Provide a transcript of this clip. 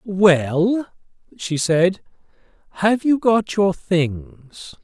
"Well," she said, "have you got your things?"